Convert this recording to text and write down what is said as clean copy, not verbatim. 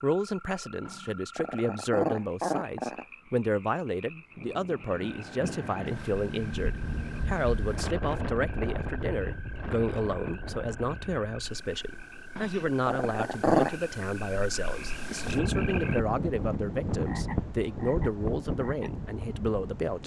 Rules and precedents should be strictly observed on both sides. When they are violated, the other party is justified in feeling injured. Harold would slip off directly after dinner, going alone so as not to arouse suspicion. As we were not allowed to go into the town by ourselves, usurping the prerogative of their victims, they ignored the rules of the ring and hit below the belt.